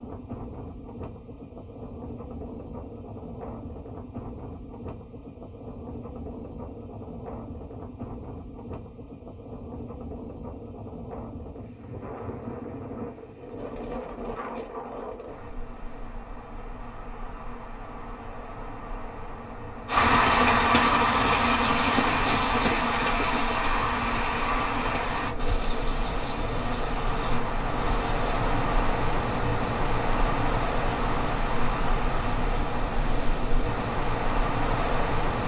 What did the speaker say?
(no speech)